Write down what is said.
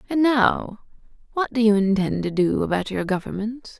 And now, what do you intend to do about your government?